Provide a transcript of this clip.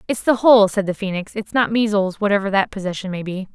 "It's the hole," said the phoenix. "It's not measles, whatever that possession may be."